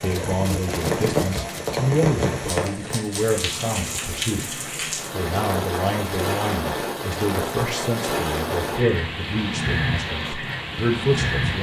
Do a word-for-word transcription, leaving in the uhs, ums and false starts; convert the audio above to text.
They bond over the distance, and the other party became aware of the sound of pursuit. For now the lions were aligned, as though the fresh scent stream of their prey had reached their nostrils. Heard footsteps